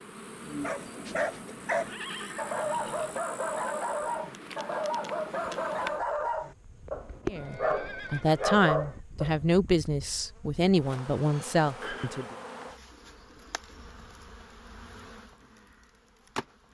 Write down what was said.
At that time, to have no business with anyone but oneself.